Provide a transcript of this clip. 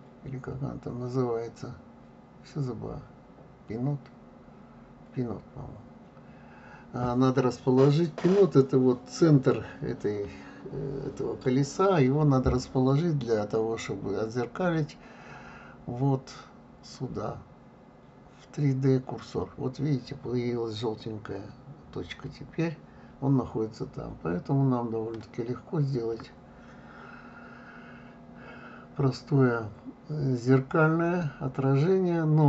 или как она там называется, все забыла, пинот, по-моему. Надо расположить пинот, это вот центр этого колеса, его надо расположить для того, чтобы отзеркалить вот сюда, в 3D курсор. Вот видите, появилась желтенькая точка, теперь он находится там, поэтому нам довольно-таки легко сделать простое зеркальное отражение, но